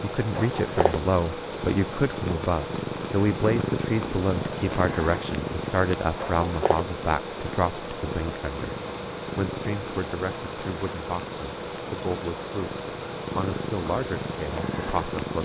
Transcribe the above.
You couldn't reach it from below, but you could from above, so we blazed the trees below to keep our direction and started up round the hollow back to drop to the bank under. When streams were directed through wooden boxes, the gold was sluiced. On a still larger scale the process was